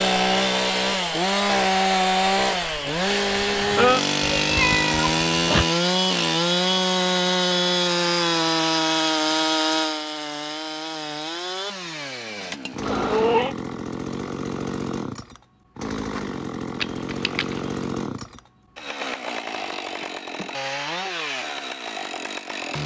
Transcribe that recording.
(no speech)